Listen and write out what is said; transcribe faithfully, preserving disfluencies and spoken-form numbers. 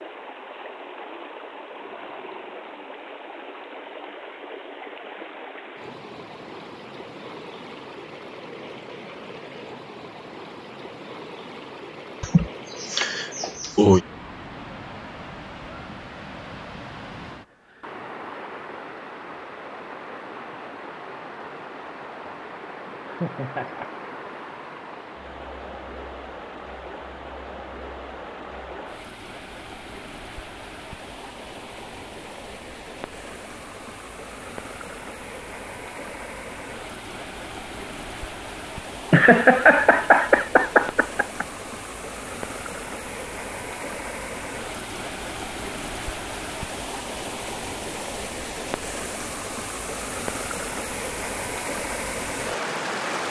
Uy,